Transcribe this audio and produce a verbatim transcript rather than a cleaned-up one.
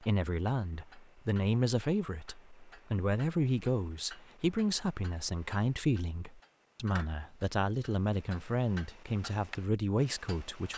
In every land, the name is a favorite, and wherever he goes, he brings happiness and kind feeling. Manner that our little American friend came to have the ruddy waistcoat which